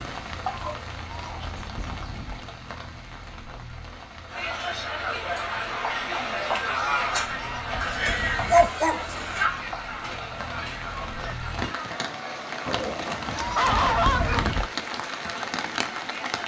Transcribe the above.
(no speech)